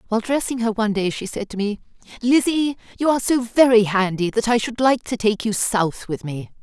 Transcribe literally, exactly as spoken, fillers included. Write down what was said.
While dressing her one day, she said to me, "Lizzie, you are so very handy that I should like to take you south with me."